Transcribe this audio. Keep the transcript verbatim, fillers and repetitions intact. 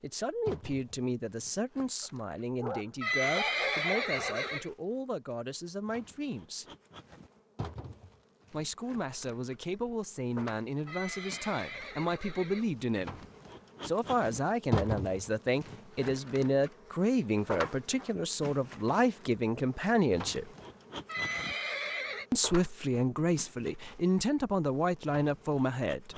It suddenly appeared to me that a certain smiling and dainty girl could make herself into all the goddesses of my dreams. My schoolmaster was a capable, sane man in advance of his time, and my people believed in him. So far as I can analyze the thing, it has been a craving for a particular sort of life-giving companionship. Swiftly and gracefully, intent upon the white line of foam ahead.